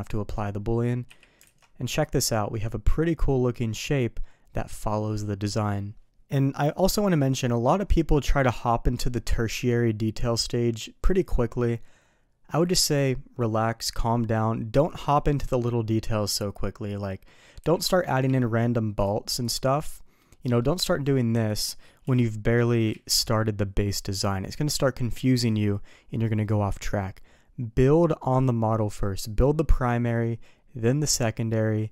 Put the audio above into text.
have to apply the Boolean. And check this out, we have a pretty cool looking shape that follows the design. And I also want to mention, a lot of people try to hop into the tertiary detail stage pretty quickly. I would just say relax, calm down, don't hop into the little details so quickly. Like, don't start adding in random bolts and stuff. You know, don't start doing this when you've barely started the base design. It's going to start confusing you and you're going to go off track. Build on the model first. Build the primary, then the secondary,